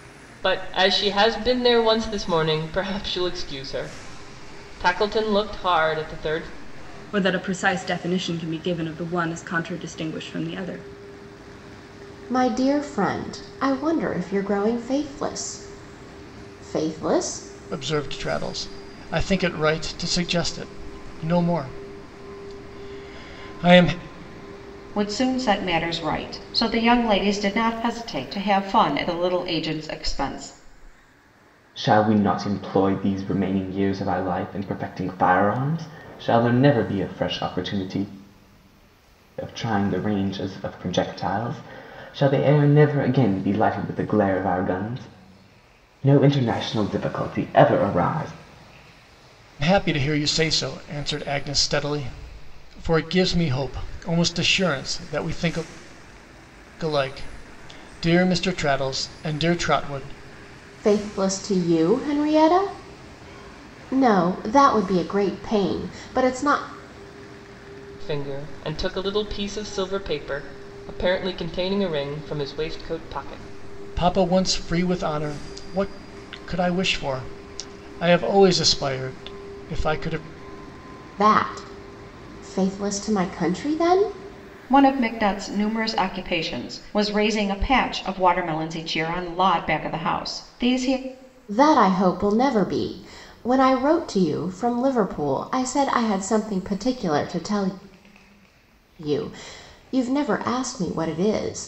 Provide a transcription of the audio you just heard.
But as she has been there once this morning, perhaps you'll excuse her." Tackleton looked hard at the third, or that a precise definition can be given of the one as contradistinguished from the other. "My dear friend, I wonder if you're growing faithless." "Faithless?" observed Traddles. "I think it right to suggest it. No more. I am—" would soon set matters right, so the young ladies did not hesitate to have fun at the little agent's expense. "Shall we not employ these remaining years of our life in perfecting firearms? Shall there never be a fresh opportunity of trying the range of projectiles? Shall the air never again be lighted with the glare of our guns? No international difficulty ever arise." "I'm happy to hear you say so," answered Agnes steadily, "for it gives me hope, almost assurance, that we think alike. Dear Mr. Traddles and dear Trotwood." "Faithless to you, Henrietta? No, that would be a great pain, but it's not—" finger, and took a little piece of silver paper, apparently containing a ring, from his waistcoat pocket. "Papa once free with honor, what could I wish for? I have always aspired, if I could have—" "That? Faithless to my country, then?" One of McNutt's numerous occupations was raising a patch of watermelons each year on the lot back of the house. "That I hope will never be. When I wrote to you from Liverpool, I said I had something particular to tell you. You've never asked me what it is.